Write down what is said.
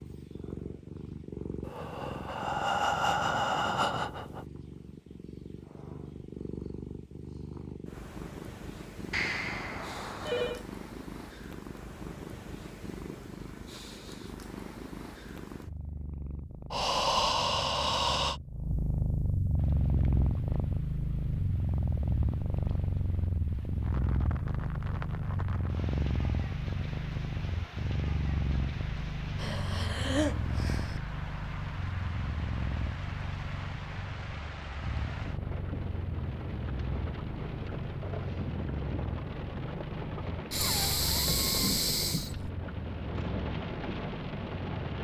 (no speech)